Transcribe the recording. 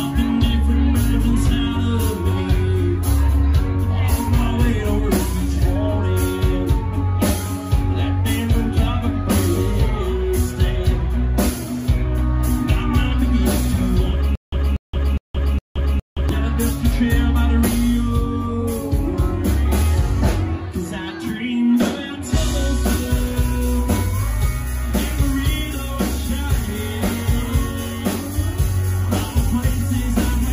(no speech)